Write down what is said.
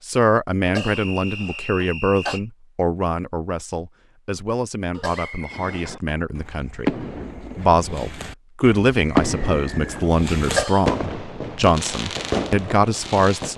Sir, a man bred in London will carry a burthen, or run, or wrestle, as well as a man brought up in the hardiest manner in the country. Boswell. Good living, I suppose, makes the Londoner strong. Johnson. It got as far as the